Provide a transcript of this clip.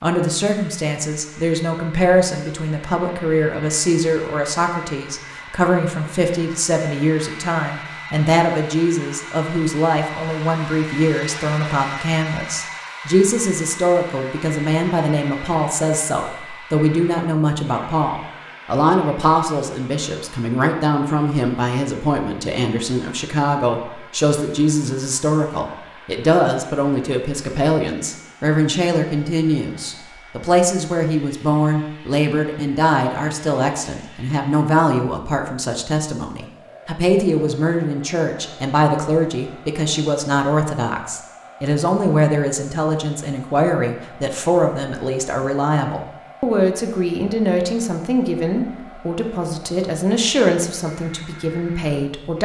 Under the circumstances, there is no comparison between the public career of a Caesar or a Socrates, covering from 50 to 70 years of time, and that of a Jesus, of whose life only one brief year is thrown upon the canvas. Jesus is historical because a man by the name of Paul says so, though we do not know much about Paul. A line of apostles and bishops coming right down from him by his appointment to Anderson of Chicago shows that Jesus is historical. It does, but only to Episcopalians. Reverend Shaler continues, the places where he was born, labored, and died are still extant and have no value apart from such testimony. Hypatia was murdered in church and by the clergy because she was not orthodox. It is only where there is intelligence and inquiry that 4 of them at least are reliable. Words agree in denoting something given or deposited as an assurance of something to be given, paid, or done.